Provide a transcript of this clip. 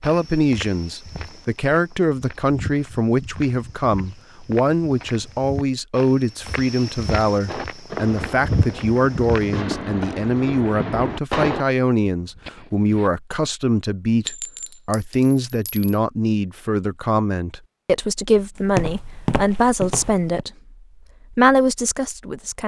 Peloponnesians, the character of the country from which we have come, one which has always owed its freedom to valor, and the fact that you are Dorians, and the enemy you are about to fight Ionians, whom you are accustomed to beat, are things that do not need further comment. It was to give the money, and Basil to spend it. Mallow was disgusted with this